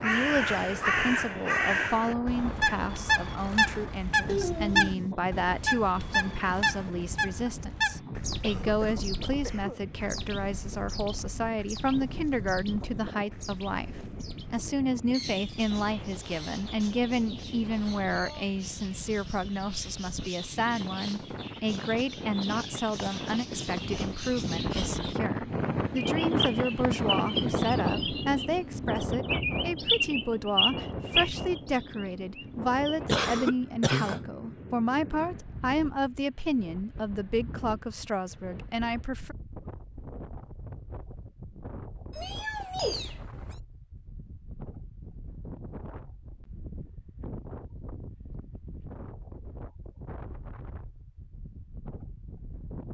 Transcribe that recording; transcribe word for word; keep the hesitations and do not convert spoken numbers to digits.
eulogize the principle of following paths of own true interest, and mean by that too often paths of least resistance. A go-as-you-please method characterizes our whole society from the kindergarten to the height of life. As soon as new faith in life is given, and given even where a sincere prognosis must be a sad one, a great and not seldom unexpected improvement is secured. The dreams of your bourgeois who set up, as they express it, a pretty boudoir, freshly decorated, violets, ebony, and calico. For my part, I am of the opinion of the big clock of Strasbourg, and I prefer